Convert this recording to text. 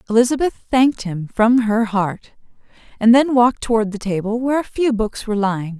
Elizabeth thanked him from her heart, and then walked toward the table where a few books were lying.